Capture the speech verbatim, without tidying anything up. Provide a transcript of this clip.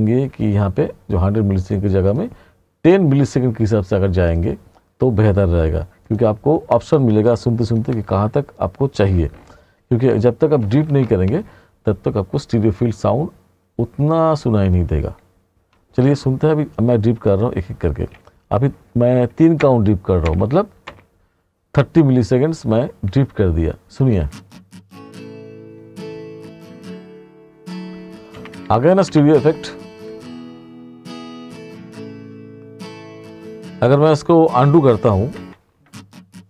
कि यहाँ पे जो हंड्रेड मिली सेकेंड की जगह में टेन मिली सेकेंड के हिसाब से अगर जाएंगे तो बेहतर रहेगा, क्योंकि आपको ऑप्शन मिलेगा सुनते सुनते कि कहाँ तक आपको चाहिए। क्योंकि जब तक आप डीप नहीं करेंगे तब तक आपको स्टीरियोफिल साउंड उतना सुनाई नहीं देगा। चलिए सुनते हैं, अभी मैं डीप कर रहा हूँ एक एक करके। अभी मैं तीन काउंट डीप कर रहा हूँ, मतलब थर्टी मिली सेकेंड्स मैं डीप कर दिया। सुनिए, आ गया ना स्टीरियो इफेक्ट। अगर मैं इसको अंडू करता हूं